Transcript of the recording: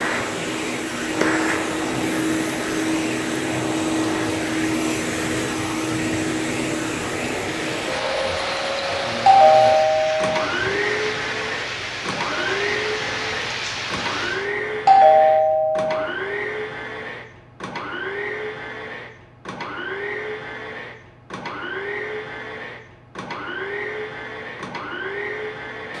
(no speech)